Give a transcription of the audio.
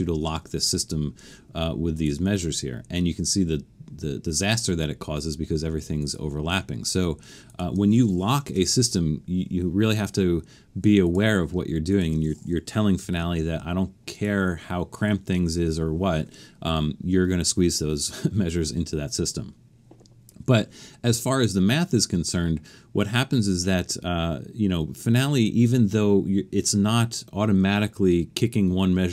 to lock this system with these measures here. And you can see the disaster that it causes because everything's overlapping. So when you lock a system, you really have to be aware of what you're doing. And you're telling Finale that I don't care how cramped things is or what, you're going to squeeze those measures into that system. But as far as the math is concerned, what happens is that, Finale, even though it's not automatically kicking one measure